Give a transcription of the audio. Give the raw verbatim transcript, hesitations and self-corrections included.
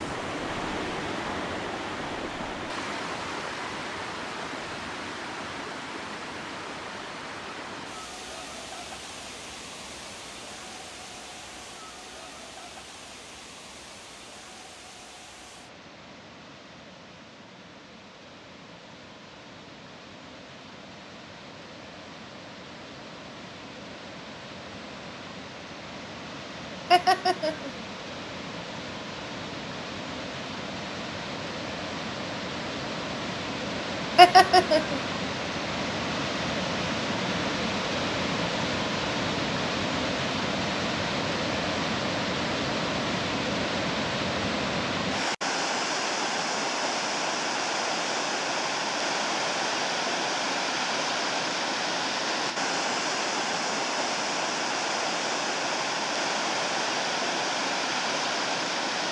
(no speech)